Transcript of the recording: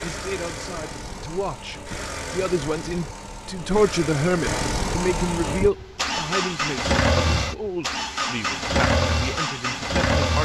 He stayed outside to watch. The others went in to torture the hermit, to make him reveal the hiding place of his gold. These attacks, he entered into definite